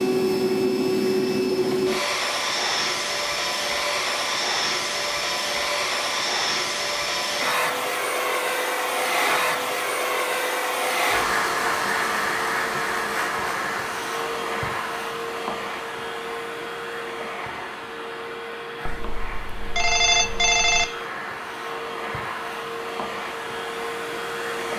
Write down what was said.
(no speech)